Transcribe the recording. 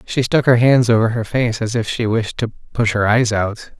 She stuck her hands over her face as if she wished to push her eyes out.